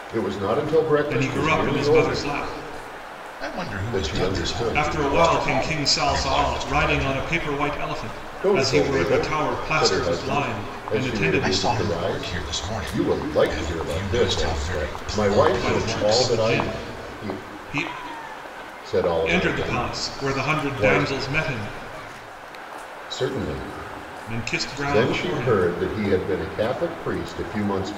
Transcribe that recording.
It was not until breakfast he grew up in his mother's lap. I wonder who was understood. After a while came King Salsal, riding on a paper white elephant, as he were a tower plastered with lime, and attended I saw him here this morning. You would like to hear about this. My wife knows all that I know. He said all entered the palace, where the 100 damsels met him. Certainly. And kissed ground. Then she heard that he had been a Catholic priest a few months